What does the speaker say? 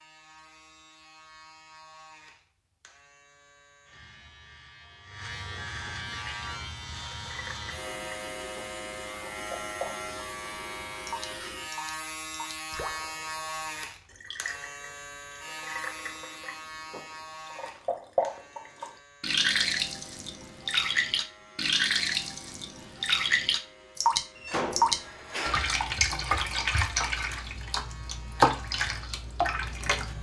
(no speech)